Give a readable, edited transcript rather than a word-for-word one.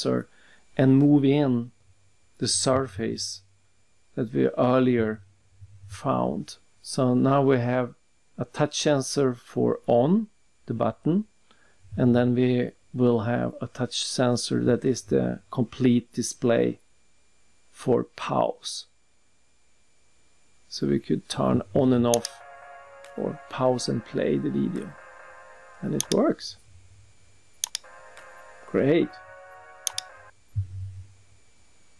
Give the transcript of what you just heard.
and move in the surface that we earlier found. So now we have a touch sensor for on, the button, and then we will have a touch sensor that is the complete display for pause. So we could turn on and off or pause and play the video, and it works. Great.